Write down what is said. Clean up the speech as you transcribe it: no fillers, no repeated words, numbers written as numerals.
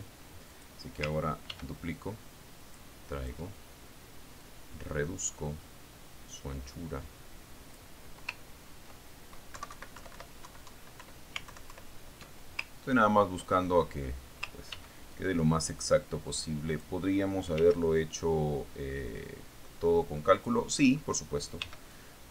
Así que ahora duplico, traigo, reduzco su anchura, estoy nada más buscando a que pues, quede lo más exacto posible. ¿Podríamos haberlo hecho todo con cálculo? Sí, por supuesto.